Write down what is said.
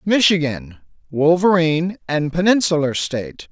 Michigan, Wolverine and Peninsular State.